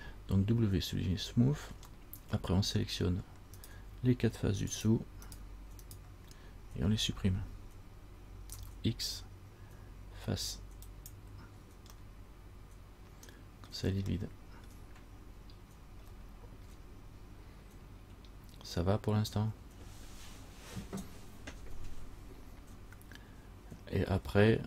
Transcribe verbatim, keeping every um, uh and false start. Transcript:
Donc W souligné smooth. Après on sélectionne les quatre faces du dessous et on les supprime. X, face. Comme ça il est vide. Ça va pour l'instant. Et après